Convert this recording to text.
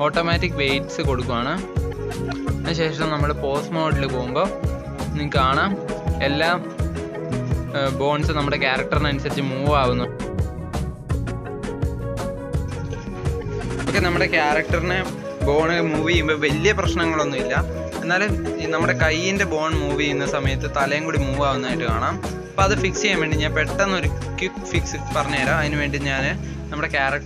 Automatic weights കൊടുക്കുകയാണ്. അതിനുശേഷം നമ്മൾ പോസ് മോഡിൽ പോകുമ്പോൾ നിങ്ങൾക്ക് കാണാം എല്ലാം ബോൺസ് നമ്മുടെ ക്യാരക്ടറിനനുസരിച്ച് മൂവ് ആവുന്നു. ഓക്കെ, നമ്മുടെ ക്യാരക്ടറിനെ ബോണ് മൂവ് ചെയ്യുമ്പോൾ വലിയ പ്രശ്നങ്ങളൊന്നുമില്ല. എന്നാലും നമ്മുടെ കൈയിൻ്റെ ബോൺ മൂവ് ചെയ്യുന്ന സമയത്ത് തലയും കൂടി മൂവ് ആവുന്നതായിട്ട് കാണാം. അപ്പോൾ അത് ഫിക്സ് ചെയ്യാൻ വേണ്ടി ഞാൻ പെട്ടെന്നൊരു ക്വിക്ക് ഫിക്സ് പറഞ്ഞുതരാം. അതിന് വേണ്ടി ഞാൻ നമ്മുടെ